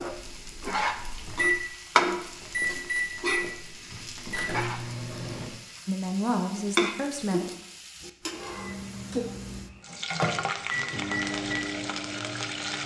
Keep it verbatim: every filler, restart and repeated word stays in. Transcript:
And loves is the first method.